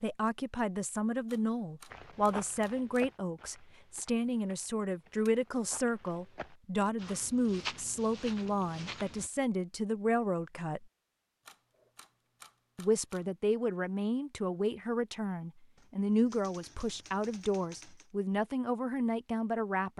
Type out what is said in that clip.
They occupied the summit of the knoll, while the 7 great oaks, standing in a sort of druidical circle, dotted the smooth, sloping lawn that descended to the railroad cut. Whispered that they would remain to await her return, and the new girl was pushed out of doors with nothing over her nightgown but a wrapper.